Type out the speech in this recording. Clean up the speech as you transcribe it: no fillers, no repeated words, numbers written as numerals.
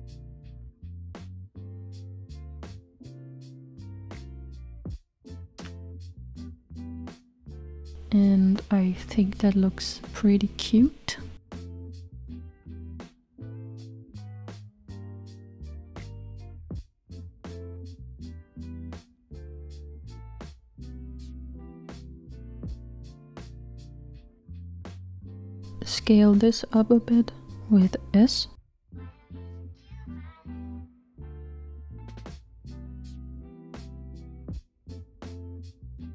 And I think that looks pretty cute. Scale this up a bit with S.